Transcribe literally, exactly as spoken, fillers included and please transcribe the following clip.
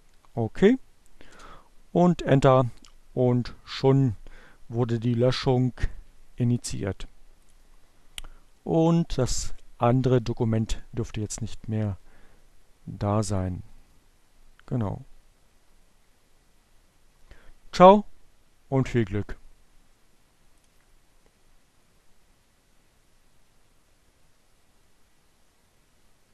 Okay. Und Enter. Und schon wurde die Löschung initiiert. Und das andere Dokument dürfte jetzt nicht mehr da sein. Genau. Ciao und viel Glück.